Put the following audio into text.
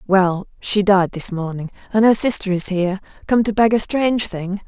Well, she died this morning, and her sister is here, come to beg a strange thing.